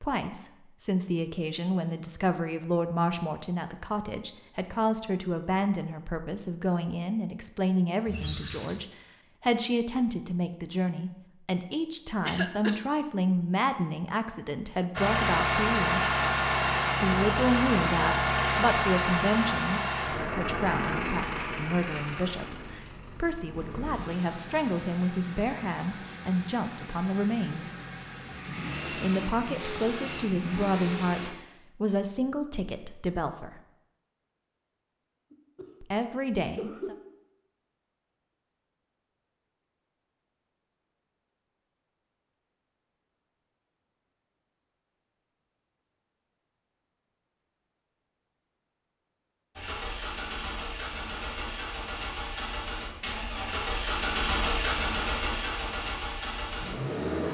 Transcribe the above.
Twice, since the occasion when the discovery of Lord Marshmoreton at the cottage had caused her to abandon her purpose of going in and explaining everything to George, had she attempted to make the journey, and each time some trifling, maddening accident had brought about failure. He little knew that, but for the conventions, which frown on the practice of murdering bishops, Percy would gladly have strangled him with his bare hands and jumped upon the remains. In the pocket closest to his throbbing heart was a single ticket to Belpher. Every day